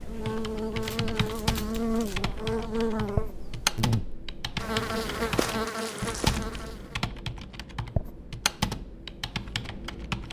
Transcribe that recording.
(no speech)